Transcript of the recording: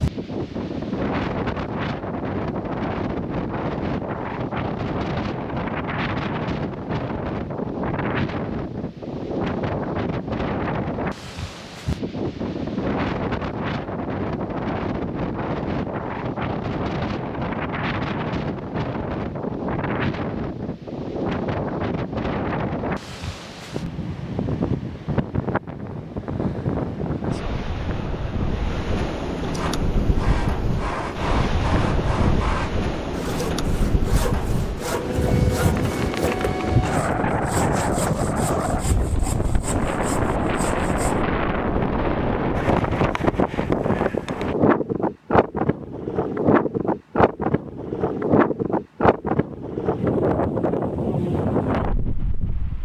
(no speech)